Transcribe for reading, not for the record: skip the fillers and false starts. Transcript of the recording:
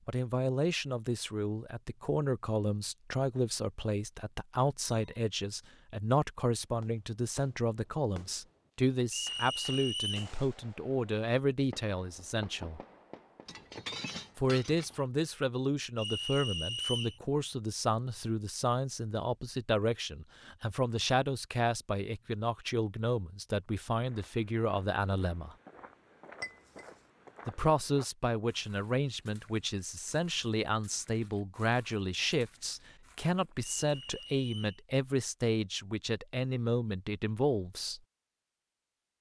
But in violation of this rule, at the corner columns, triglyphs are placed at the outside edges and not corresponding to the center of the columns. To this absolute and impotent order, every detail is essential. For it is from this revolution of the firmament, from the course of the sun through the signs in the opposite direction, and from the shadows cast by equinoctial gnomons, that we find the figure of the analemma. The process by which an arrangement which is essentially unstable gradually shifts cannot be said to aim at every stage which at any moment it involves.